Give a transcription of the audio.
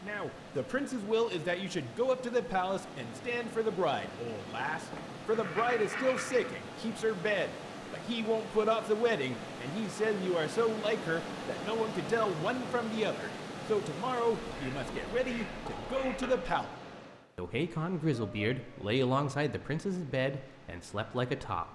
Now, the prince's will is that you should go up to the palace and stand for the bride, old lass. For the bride is still sick and keeps her bed. But he won't put off the wedding, and he says you are so like her that no one can tell one from the other. So tomorrow, you must get ready to go to the palace. So Hakon Grizzlebeard lay alongside the princess's bed and slept like a top.